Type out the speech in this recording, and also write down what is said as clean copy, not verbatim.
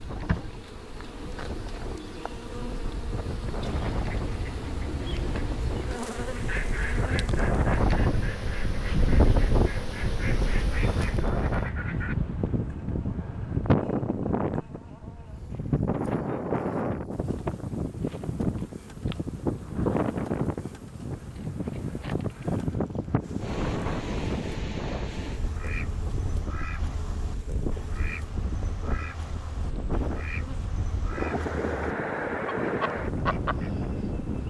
(no speech)